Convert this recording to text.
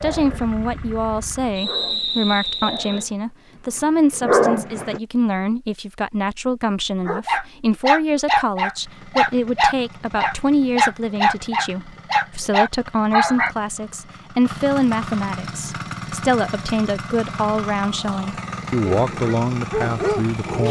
Judging from what you all say, remarked Aunt Jamesina, the sum and substance is that you can learn, if you've got natural gumption enough, in 4 years at college, what it would take about 20 years of living to teach you. Priscilla took honors in classics, and Phil in mathematics. Stella obtained a good all-round showing. We walked along the path through the corn.